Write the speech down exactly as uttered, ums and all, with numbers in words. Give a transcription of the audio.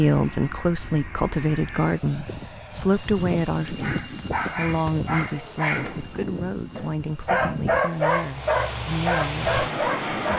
Fields and closely cultivated gardens sloped away at our feet, a long, easy slope with good roads winding pleasantly here and there, and narrow wood paths beside.